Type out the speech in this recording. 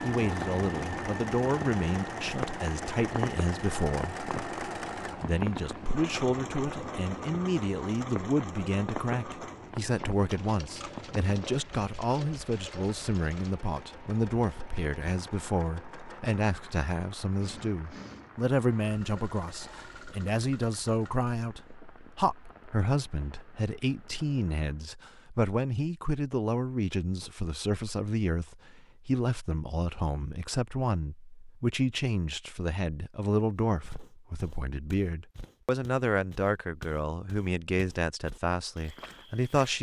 He waited a little, but the door remained shut as tightly as before. Then he just put his shoulder to it, and immediately the wood began to crack. He set to work at once, and had just got all his vegetables simmering in the pot when the dwarf appeared as before, and asked to have some of the stew. "Let every man jump across, and as he does so, cry out, 'Hop!'" Her husband had 18 heads, but when he quitted the lower regions for the surface of the earth, he left them all at home except one, which he changed for the head of a little dwarf with a pointed beard. There was another and darker girl whom he had gazed at steadfastly, and he thought she